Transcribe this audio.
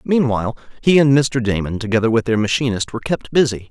Meanwhile, he and Mr. Damon, together with their machinist, were kept busy.